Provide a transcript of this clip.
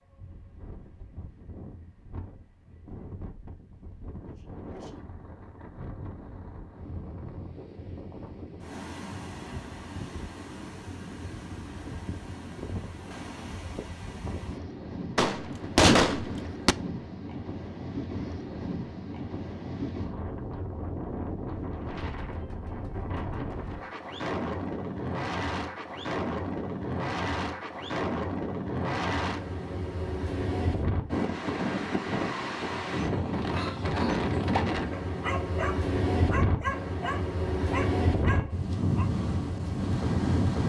(no speech)